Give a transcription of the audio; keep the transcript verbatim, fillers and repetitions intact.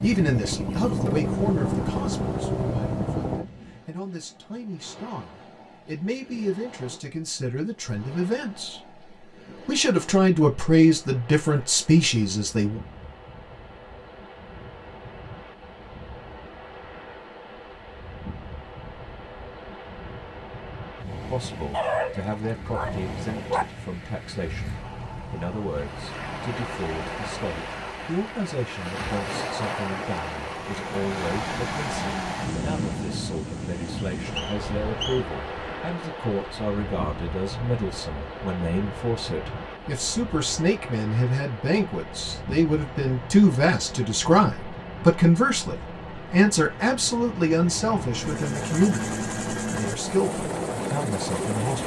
even in this out-of-the-way corner of the cosmos, and on this tiny star, it may be of interest to consider the trend of events. We should have tried to appraise the different species as they possible to have their property exempted from taxation. In other words, to defraud the state. The organisation that wants something done is always the None of this sort of legislation has their approval, and the courts are regarded as meddlesome when they enforce it. If Super Snake Men had had banquets, they would have been too vast to describe. But conversely, ants are absolutely unselfish within the community. They are skillful. I found myself in a hospital